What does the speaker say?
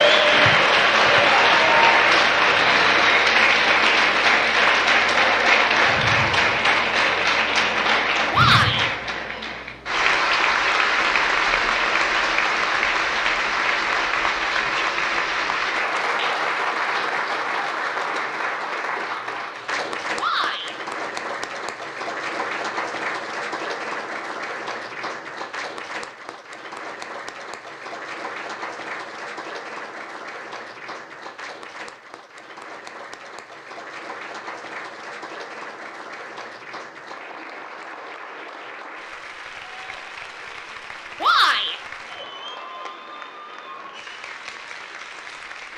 (no speech)